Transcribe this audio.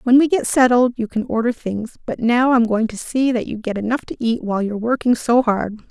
When we get settled, you can order things, but now I'm going to see that you get enough to eat while you're working so hard.